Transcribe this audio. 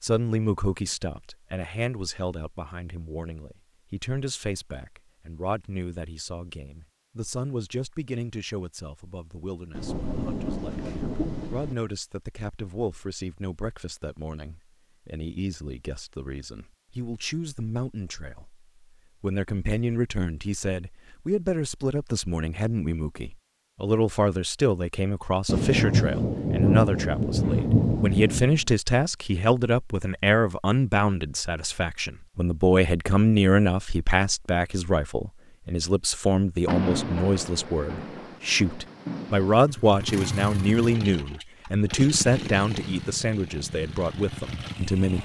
Suddenly Mukoki stopped, and a hand was held out behind him warningly. He turned his face back, and Rod knew that he saw game. The sun was just beginning to show itself above the wilderness when the hunters left camp. Rod noticed that the captive wolf received no breakfast that morning, and he easily guessed the reason. "He will choose the mountain trail." When their companion returned, he said, "We had better split up this morning, hadn't we, Mookie?" A little farther still, they came across a fisher trail, and another trap was laid. When he had finished his task, he held it up with an air of unbounded satisfaction. When the boy had come near enough, he passed back his rifle, and his lips formed the almost noiseless word, "Shoot." By Rod's watch, it was now nearly noon, and the two sat down to eat the sandwiches they had brought with them. To many